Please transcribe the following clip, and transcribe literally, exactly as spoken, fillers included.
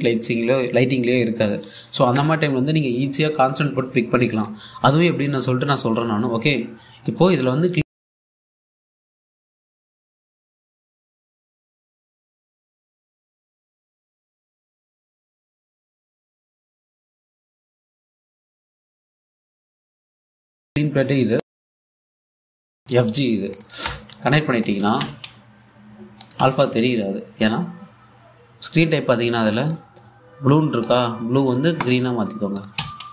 லைட்ஸிங்லையோ லைட்டிங்லேயோ இருக்காது. ஸோ அந்த மாதிரி டைம் வந்து நீங்கள் ஈஸியாக கான்ஸ்டன்ட் போட்டு பிக் பண்ணிக்கலாம். அதுவும் எப்படின்னு நான் சொல்லிட்டு நான் சொல்கிறேன் நான். ஓகே, இப்போது இதில் வந்து க்ளீன் பிளேட்டு இது எஃப்ஜி இது கனெக்ட் பண்ணிட்டீங்கன்னா ஆல்ஃபா தெரியாது. ஏன்னா ஸ்க்ரீன் டைப் பார்த்தீங்கன்னா அதில் ப்ளூன்னு இருக்கா, ப்ளூ வந்து க்ரீனாக மாற்றிக்கோங்க.